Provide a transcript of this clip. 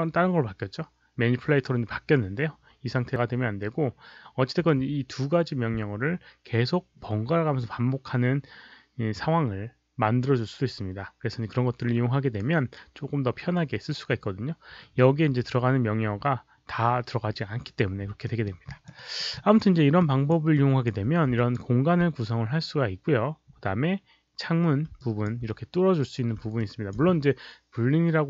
다른 걸로 바뀌었죠. 매니플레이터로 바뀌었는데요. 이 상태가 되면 안 되고, 어찌됐건 이 두 가지 명령어를 계속 번갈아 가면서 반복하는 상황을 만들어줄 수도 있습니다. 그래서 그런 것들을 이용하게 되면 조금 더 편하게 쓸 수가 있거든요. 여기에 이제 들어가는 명령어가 다 들어가지 않기 때문에 그렇게 되게 됩니다. 아무튼 이제 이런 방법을 이용하게 되면 이런 공간을 구성을 할 수가 있고요. 그 다음에 창문 부분 이렇게 뚫어줄 수 있는 부분이 있습니다. 물론 이제 불린이라고